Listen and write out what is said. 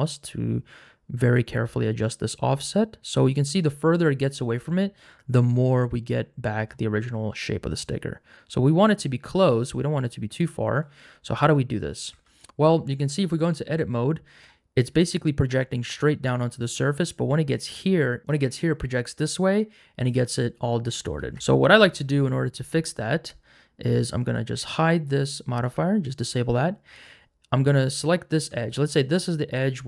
to very carefully adjust this offset. So you can see the further it gets away from it, the more we get back the original shape of the sticker. So we want it to be close. We don't want it to be too far. So how do we do this? Well, you can see if we go into edit mode, it's basically projecting straight down onto the surface, but when it gets here, it projects this way and it gets it all distorted. So what I like to do in order to fix that is I'm gonna just hide this modifier, just disable that. I'm gonna select this edge. Let's say this is the edge